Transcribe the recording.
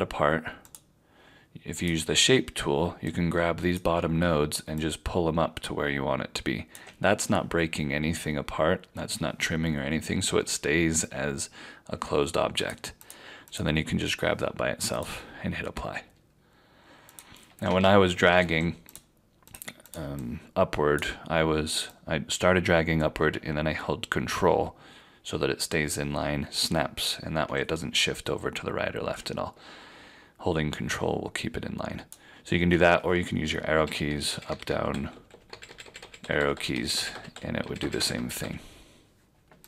apart. If you use the shape tool, you can grab these bottom nodes and just pull them up to where you want it to be. That's not breaking anything apart. That's not trimming or anything, so it stays as a closed object. So then you can just grab that by itself and hit apply. Now when I was dragging upward, I started dragging upward and then I held control so that it stays in line, snaps, and that way it doesn't shift over to the right or left at all. Holding control will keep it in line. So you can do that, or you can use your arrow keys, up, down, arrow keys, and it would do the same thing.